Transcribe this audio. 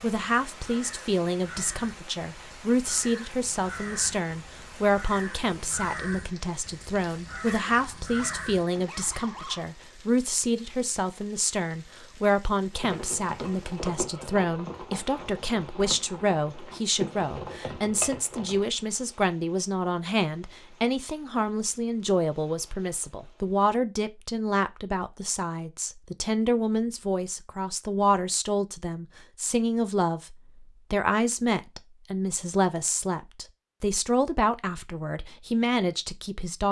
With a half-pleased feeling of discomfiture, Ruth seated herself in the stern, whereupon Kemp sat in the contested throne. With a half-pleased feeling of discomfiture, Ruth seated herself in the stern, whereupon Kemp sat in the contested throne. If Dr. Kemp wished to row, he should row, and since the Jewish Mrs. Grundy was not on hand, anything harmlessly enjoyable was permissible. The water dipped and lapped about the sides. The tender woman's voice across the water stole to them, singing of love. Their eyes met, and Mrs. Levice slept. They strolled about afterward. He managed to keep his daughter